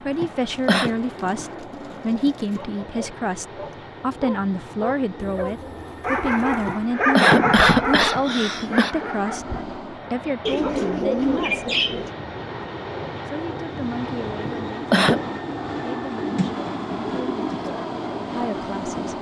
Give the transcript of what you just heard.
Freddy Fisher fairly fussed when he came to eat his crust. Often on the floor he'd throw it, hoping Mother wouldn't know. Boots all hate to eat the crust. If you're told to, then you must. So he took the monkey away from the gave the monkey higher classes.